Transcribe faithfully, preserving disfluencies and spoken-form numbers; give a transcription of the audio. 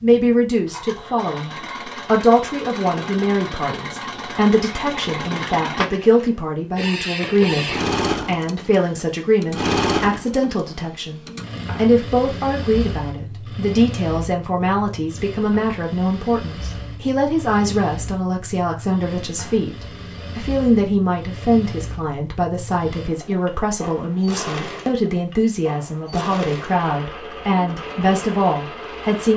may be reduced to the following: adultery of one of the married parties, and the detection in the fact of the guilty party by mutual agreement, and, failing such agreement, accidental detection; and if both are agreed about it, the details and formalities become a matter of no importance. He let his eyes rest on Alexey Alexandrovitch's feet, feeling that he might offend his client by the sight of his irrepressible amusement, noted the enthusiasm of the holiday crowd, and, best of all, had seen